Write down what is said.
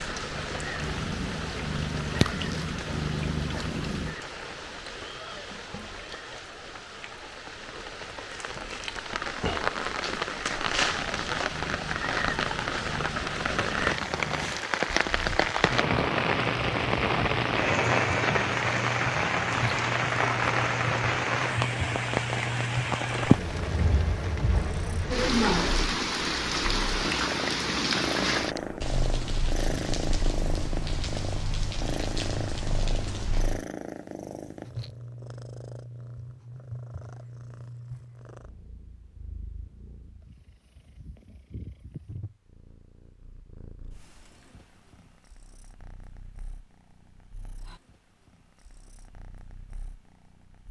(no speech)